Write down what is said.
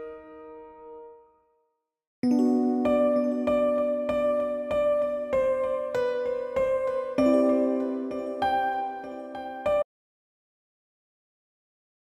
(no speech)